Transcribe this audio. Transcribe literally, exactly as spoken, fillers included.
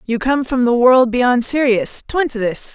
You come from the world beyond Sirius, twin to this.